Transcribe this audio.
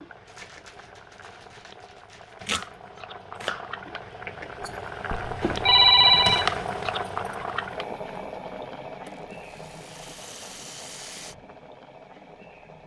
(no speech)